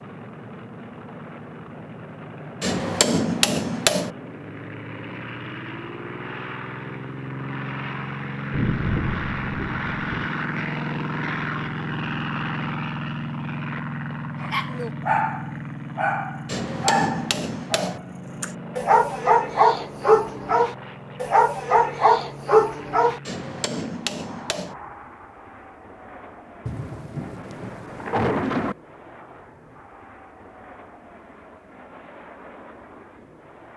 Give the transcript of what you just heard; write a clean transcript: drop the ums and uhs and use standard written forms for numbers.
(no speech)